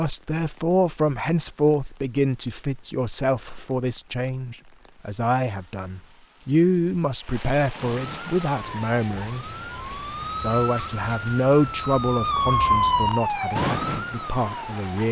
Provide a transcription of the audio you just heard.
must therefore from henceforth begin to fit yourself for this change, as I have done. You must prepare for it without murmuring, so as to have no trouble of conscience for not having acted the part of a real